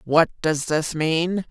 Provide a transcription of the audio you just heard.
What does this mean?